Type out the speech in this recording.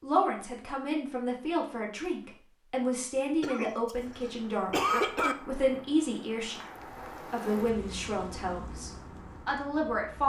Lawrence had come in from the field for a drink and was standing in the open kitchen doorway within easy earshot of the women's shrill tones. A deliberate